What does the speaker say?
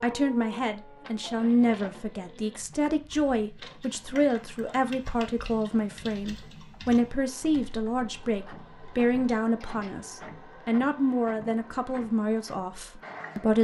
I turned my head and shall never forget the ecstatic joy which thrilled through every particle of my frame when I perceived a large brig bearing down upon us, and not more than a couple of miles off, but